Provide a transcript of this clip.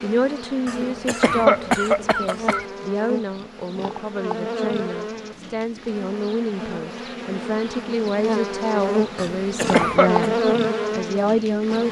In order to induce each dog to do its best, the owner, or more probably the trainer, stands beyond the winning post and frantically waves a towel at the very start round as the ideal motion.